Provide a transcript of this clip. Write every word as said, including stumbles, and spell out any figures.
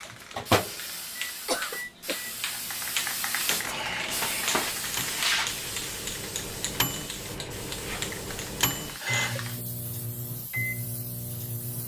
(no speech)